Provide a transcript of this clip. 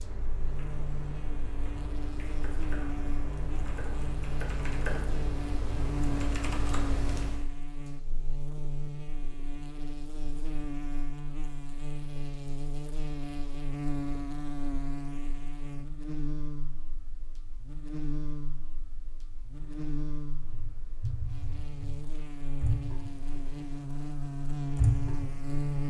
(no speech)